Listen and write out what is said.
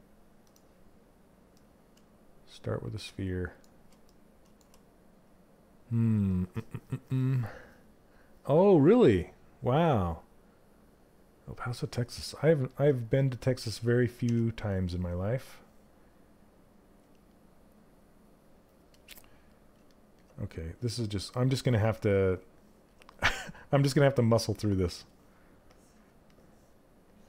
Start with a sphere. Oh, really? Wow. El Paso, Texas. I've been to Texas very few times in my life. Okay, this is just, I'm just going to have to muscle through this.